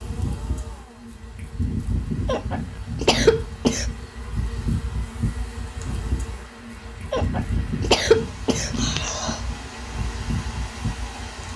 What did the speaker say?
(no speech)